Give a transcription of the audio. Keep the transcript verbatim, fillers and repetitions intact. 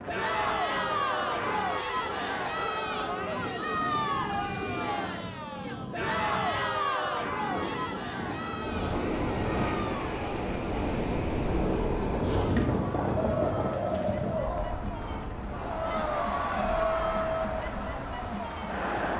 (no speech)